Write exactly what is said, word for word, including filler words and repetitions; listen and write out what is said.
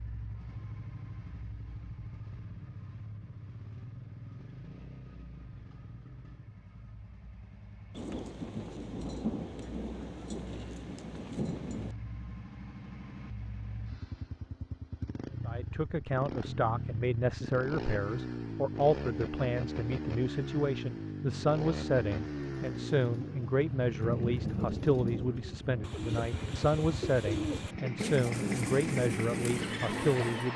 Took account of stock and made necessary repairs, or altered their plans to meet the new situation, the sun was setting, and soon, in great measure at least, hostilities would be suspended for the night. The sun was setting, and soon, in great measure at least, hostilities would